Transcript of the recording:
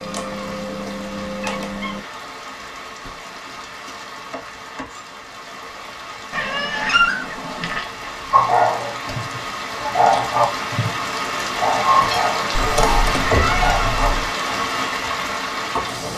(no speech)